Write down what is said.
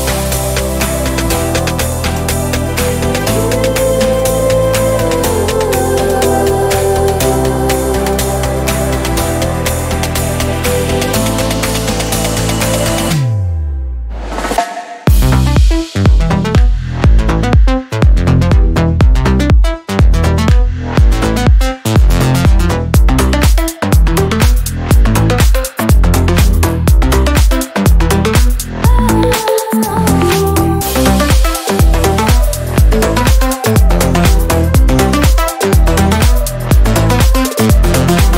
(no speech)